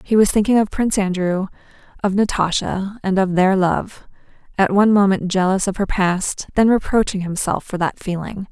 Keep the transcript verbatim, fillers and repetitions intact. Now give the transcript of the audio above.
He was thinking of Prince Andrew, of Natasha, and of their love, at one moment jealous of her past, then reproaching himself for that feeling.